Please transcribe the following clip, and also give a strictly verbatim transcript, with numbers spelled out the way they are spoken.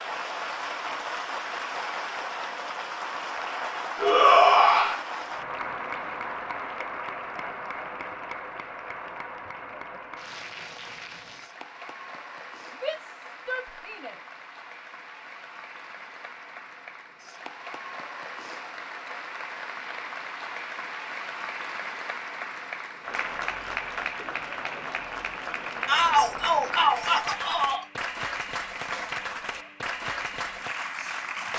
Ow, ow, ow, ow, ow.